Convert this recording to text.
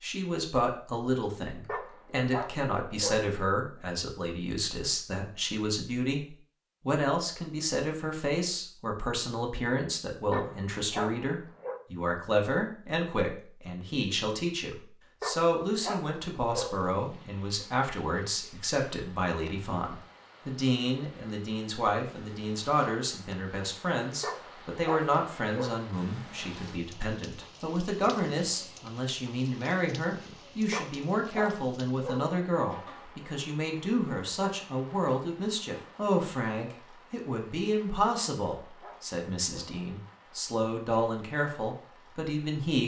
She was but a little thing, and it cannot be said of her, as of Lady Eustace, that she was a beauty. What else can be said of her face or personal appearance that will interest your reader? You are clever and quick, and he shall teach you. So Lucy went to Bobsborough and was afterwards accepted by Lady Fawn. The Dean and the Dean's wife and the Dean's daughters had been her best friends, but they were not friends on whom she could be dependent. But with a governess, unless you mean to marry her, you should be more careful than with another girl, because you may do her such a world of mischief. Oh, Frank, it would be impossible, said Mrs. Dean, slow, dull, and careful, but even he